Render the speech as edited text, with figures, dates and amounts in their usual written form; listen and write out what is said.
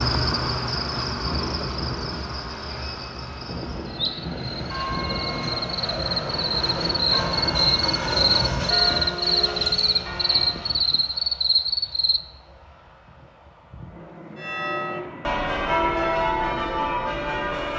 (no speech)